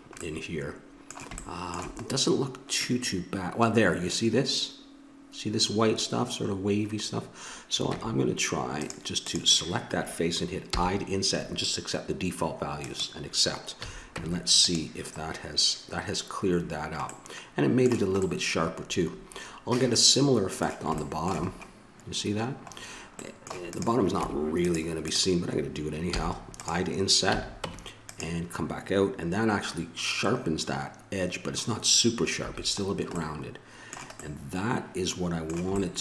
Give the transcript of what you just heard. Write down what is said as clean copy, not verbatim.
in here. It doesn't look too bad. Well, there, you see this? See this white stuff, sort of wavy stuff? So I'm going to try just to select that face and hit I to inset and just accept the default values and accept. And let's see if that has cleared that up. And it made it a little bit sharper too. I'll get a similar effect on the bottom. You see that? The bottom's not really going to be seen, but I'm going to do it anyhow. I to inset and come back out, and that actually sharpens that edge, but it's not super sharp. It's still a bit rounded. And that is what I wanted